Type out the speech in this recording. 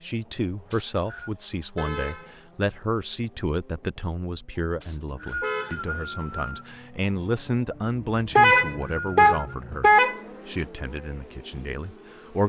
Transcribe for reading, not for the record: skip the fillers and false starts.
She, too, herself would cease one day. Let her see to it that the tone was pure and lovely to her sometimes, and listened unblenching to whatever was offered her. She attended in the kitchen daily, or